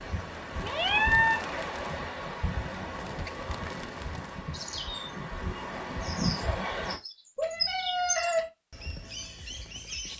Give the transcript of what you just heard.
(no speech)